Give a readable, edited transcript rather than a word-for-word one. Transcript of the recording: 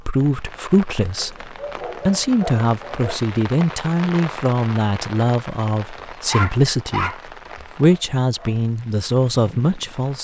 proved fruitless, and seem to have proceeded entirely from that love of simplicity which has been the source of much false